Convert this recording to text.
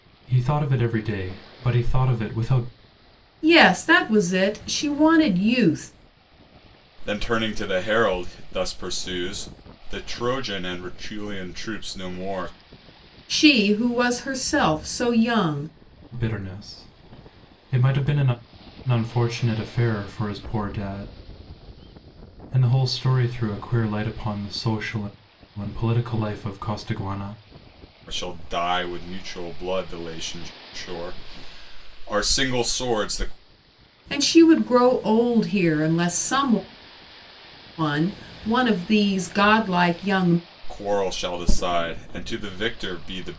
He thought of it every day, but he thought of it without... Yes, that was it. She wanted youth. Then turning to the herald, thus pursues the Trojan and Rutulian troops no more. She who was herself so young. Bitterness. It might have been an unfortunate affair for his poor dad. And the whole story threw a queer light upon the social and political life of Costaguana. Or shall die with mutual blood, the Latian shore. Our single swords, And she would grow old here unless someone, one of these godlike young quarrel shall decide, and to the victor be the